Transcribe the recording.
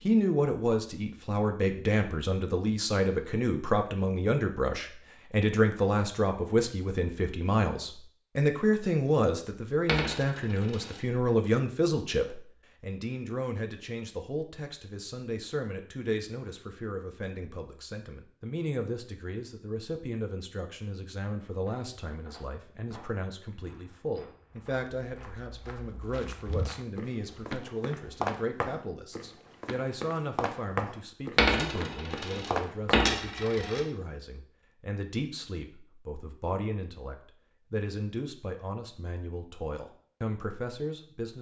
He knew what it was to eat flour-baked dampers under the lee side of a canoe propped among the underbrush, and to drink the last drop of whiskey within 50 miles. And the queer thing was that the very next afternoon was the funeral of young Fizzlechip, and Dean Drone had to change the whole text of his Sunday sermon at 2 days' notice for fear of offending public sentiment. The meaning of this decree is that the recipient of instruction is examined for the last time in his life and is pronounced completely full. In fact, I had perhaps borne him a grudge for what seemed to me his perpetual interest in the great capitalists. Yet I saw enough of farming to speak exuberantly in political addresses of the joy of early rising and the deep sleep, both of body and intellect, that is induced by honest manual toil. Become professors, business